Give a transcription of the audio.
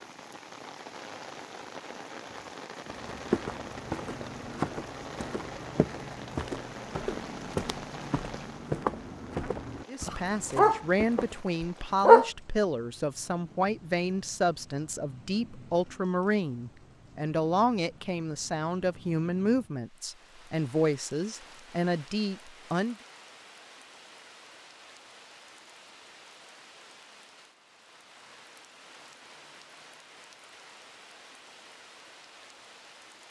This passage ran between polished pillars of some white-veined substance of deep ultramarine, and along it came the sound of human movements, and voices, and a deep,